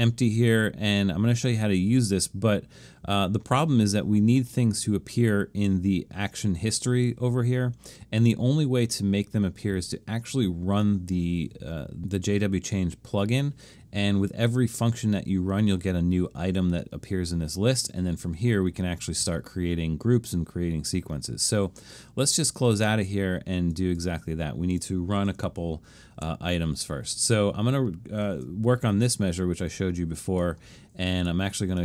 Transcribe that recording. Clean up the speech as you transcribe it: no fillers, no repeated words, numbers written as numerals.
empty here, and I'm going to show you how to use this, but the problem is that we need things to appear in the action history over here, and the only way to make them appear is to actually run the JWChange plugin, and with every function that you run, you'll get a new item that appears in this list, and then from here we can actually start creating groups and creating sequences. So let's just close out of here and do exactly that. We need to run a couple items first. So I'm going to work on this measure, which I showed you before, and I'm actually going to